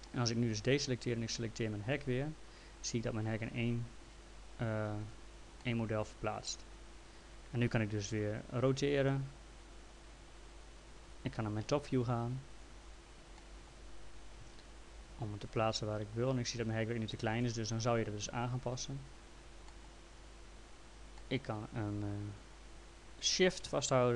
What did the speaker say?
En als ik nu dus deselecteer en ik selecteer mijn hek weer, zie ik dat mijn hek in één model verplaatst. En nu kan ik dus weer roteren. Ik kan naar mijn top view gaan. Om het te plaatsen waar ik wil. En ik zie dat mijn hek weer nu te klein is, dus dan zou je dat dus aan gaan passen. Ik kan een shift vasthouden.